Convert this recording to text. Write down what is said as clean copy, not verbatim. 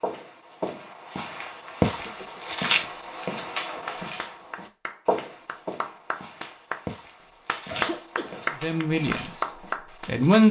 Them Williams. Edmund